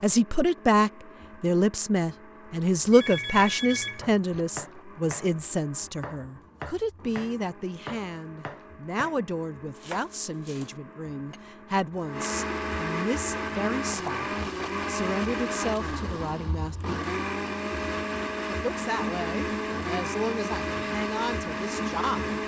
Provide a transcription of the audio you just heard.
As he put it back, their lips met, and his look of passionate tenderness was incense to her. Could it be that the hand, now adorned with Ralph's engagement ring, had once, in this very spot, surrendered itself to the riding master? It looks that way, as long as I can hang on to this job.